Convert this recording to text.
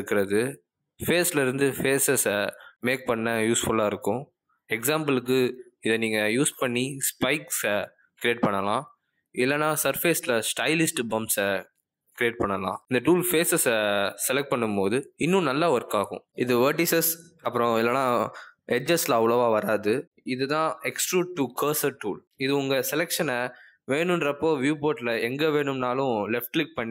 இருக்கிறது ஃபேஸில் இருந்து ஃபேஸஸை மேக் பண்ண யூஸ்ஃபுல்லாக இருக்கும். எக்ஸாம்பிளுக்கு இதை நீங்கள் யூஸ் பண்ணி ஸ்பைக்ஸை க்ரியேட் பண்ணலாம், இல்லைனா சர்ஃபேஸில் ஸ்டைலிஷ்டு பம்ப்ஸை க்ரியேட் பண்ணலாம். இந்த டூல் ஃபேஸஸை செலக்ட் பண்ணும்போது இன்னும் நல்லா ஒர்க் ஆகும். இது வெர்டிசஸ் அப்புறம் இல்லைனா எட்ஜஸில் அவ்வளோவா வராது. இதுதான் எக்ஸ்ட்ரூட் டு கர்சர் டூல். இது உங்கள் செலெக்ஷனை வேணுன்றப்போ வியூ போர்ட்டில் எங்கே வேணும்னாலும் லெஃப்ட் கிளிக் பண்ணி